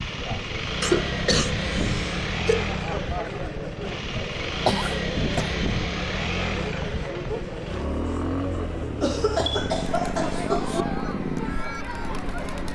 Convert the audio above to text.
(no speech)